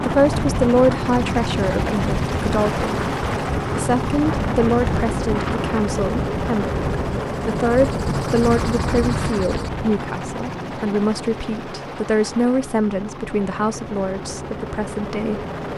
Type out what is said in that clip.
The first was the Lord High Treasurer of England, Godolphin. The second, the Lord President of the Council, Pembroke. The third, the Lord of the Privy Seal, Newcastle. And we must repeat that there is no resemblance between the House of Lords of the present day